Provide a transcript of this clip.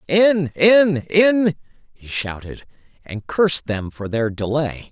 "In!" he shouted, and cursed them for their delay.